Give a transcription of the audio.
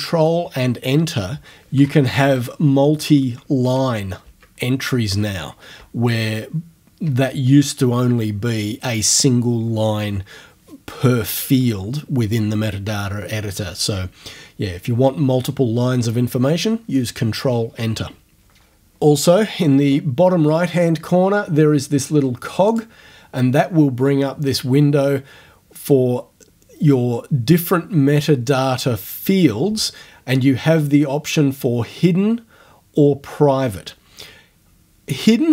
Control and Enter, you can have multi-line entries now, where that used to only be a single line per field within the metadata editor. So yeah, if you want multiple lines of information, use Control Enter. Also, in the bottom right hand corner, there is this little cog, and that will bring up this window for your different metadata fields, and you have the option for hidden or private. Hidden